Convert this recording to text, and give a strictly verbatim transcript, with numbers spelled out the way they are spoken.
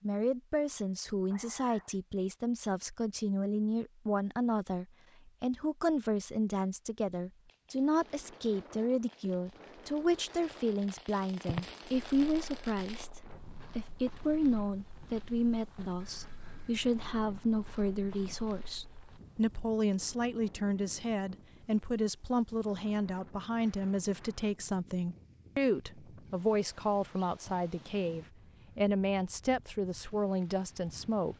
Married persons who in society place themselves continually near one another, and who converse and dance together, do not escape the ridicule to which their feelings blind them. If we were surprised, if it were known that we met thus, we should have no further resource. Napoleon slightly turned his head and put his plump little hand out behind him as if to take something. "Shoot!" a voice called from outside the cave, and a man stepped through the swirling dust and smoke.